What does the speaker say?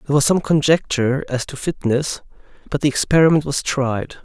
There was some conjecture as to fitness, but the experiment was tried.